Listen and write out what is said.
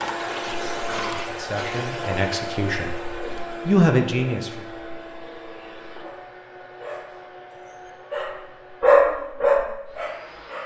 Conception and execution. You have a genius for